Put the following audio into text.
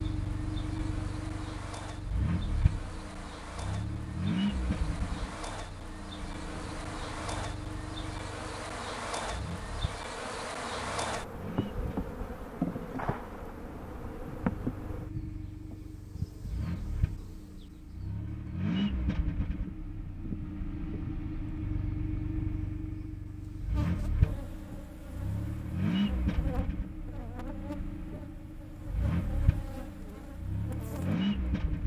(no speech)